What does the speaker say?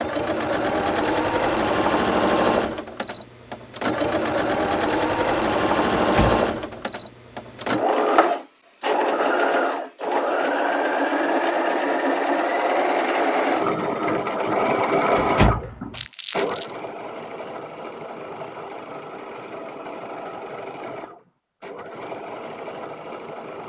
(no speech)